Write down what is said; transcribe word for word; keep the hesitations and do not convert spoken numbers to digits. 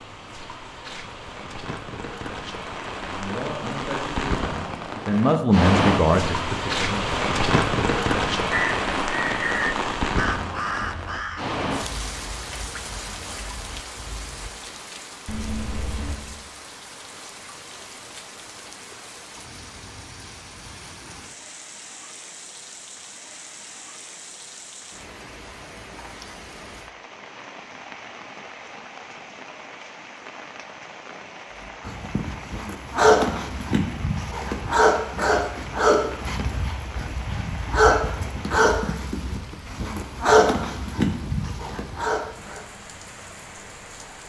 In Muslim men's regard, this particular